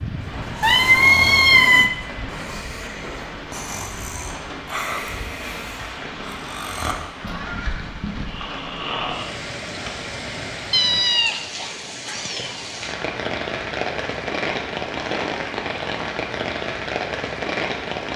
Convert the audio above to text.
(no speech)